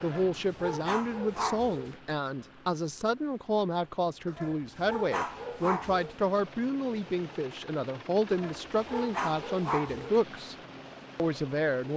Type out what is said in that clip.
The whole ship resounded with song, and, as a sudden calm had caused her to lose headway, one tried to harpoon the leaping fish, another hauled in the struggling catch on baited hooks. Persevered,